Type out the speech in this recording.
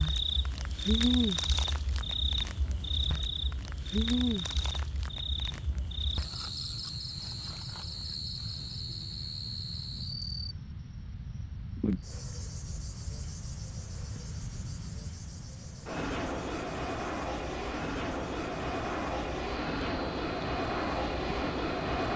(no speech)